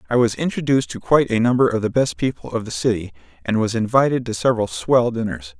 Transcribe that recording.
I was introduced to quite a number of the best people of the city, and was invited to several swell dinners.